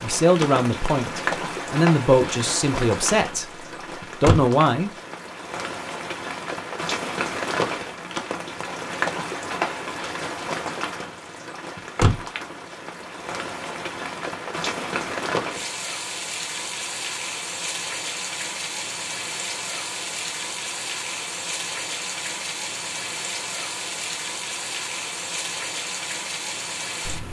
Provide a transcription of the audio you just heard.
We sailed around the point, and then the boat just simply upset. Don't know why.